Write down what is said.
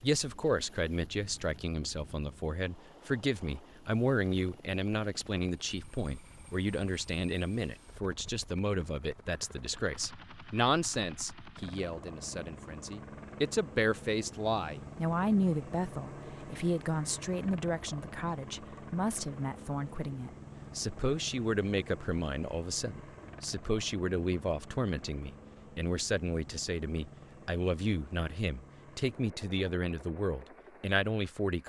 "Yes, of course," cried Mitya, striking himself on the forehead. "Forgive me, I'm worrying you and am not explaining the chief point, where you'd understand in a minute, for it's just the motive of it that's the disgrace." "Nonsense," he yelled in a sudden frenzy. "It's a barefaced lie." Now I knew that Bethel, if he had gone straight in the direction of the cottage, must have met Thorn quitting it. Suppose she were to make up her mind all of a sudden. Suppose she were to leave off tormenting me, and were suddenly to say to me, "I love you, not him. Take me to the other end of the world," and I'd only 40